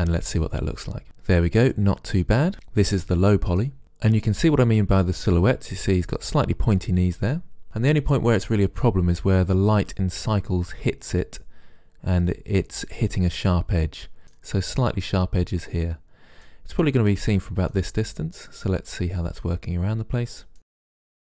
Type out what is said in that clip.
And let's see what that looks like. There we go, not too bad. This is the low poly. And you can see what I mean by the silhouette. You see he's got slightly pointy knees there. And the only point where it's really a problem is where the light in cycles hits it and it's hitting a sharp edge. So slightly sharp edges here. It's probably going to be seen from about this distance. So let's see how that's working around the place.